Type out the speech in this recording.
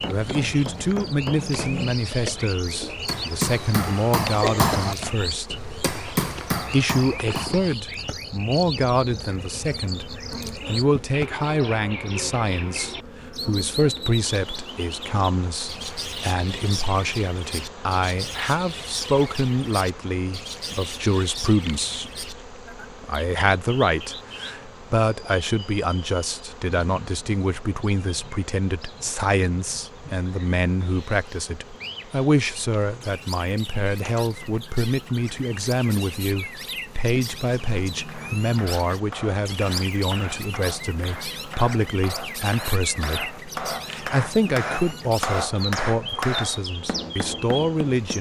who have issued 2 magnificent manifestos, the second more guarded than the first. Issue a third, more guarded than the second, and you will take high rank in science, whose first precept is calmness and impartiality. I have spoken lightly of jurisprudence. I had the right, but I should be unjust did I not distinguish between this pretended science and the men who practice it. I wish, sir, that my impaired health would permit me to examine with you, page by page, the memoir which you have done me the honor to address to me, publicly and personally. I think I could offer some important criticisms. Restore religion